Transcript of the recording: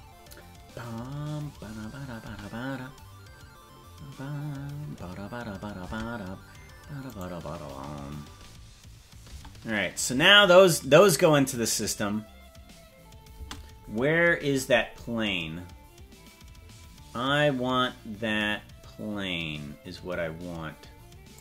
Alright, so now those go into the system. Where is that plane? I want that plane, is what I want.